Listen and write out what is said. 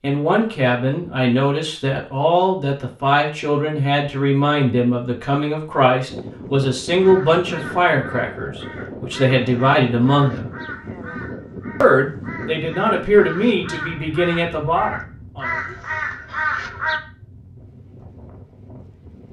In one cabin, I noticed that all that the 5 children had to remind them of the coming of Christ was a single bunch of firecrackers, which they had divided among them. Third, they did not appear to me to be beginning at the bottom.